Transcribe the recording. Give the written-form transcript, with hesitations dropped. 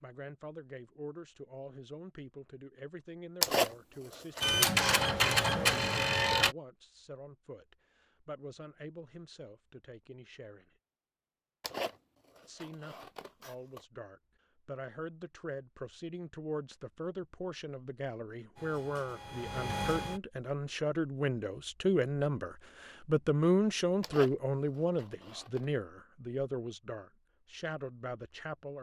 My grandfather gave orders to all his own people to do everything in their power to assist him once set on foot, but was unable himself to take any share in it. I see nothing. All was dark, but I heard the tread proceeding towards the further portion of the gallery, where were the uncurtained and unshuttered windows, 2 in number, but the moon shone through only one of these, the nearer. The other was dark, shadowed by the chapel